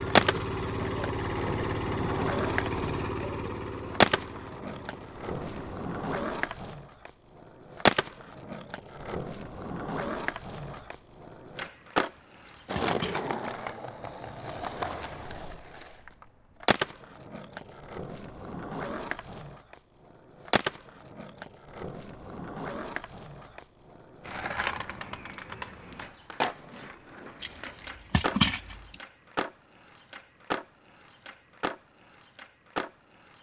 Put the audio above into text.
(no speech)